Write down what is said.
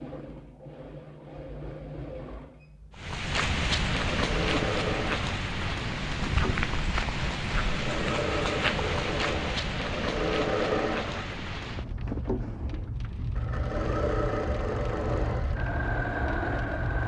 (no speech)